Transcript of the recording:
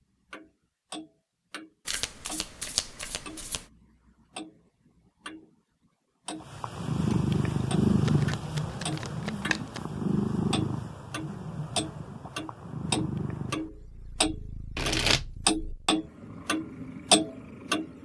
(no speech)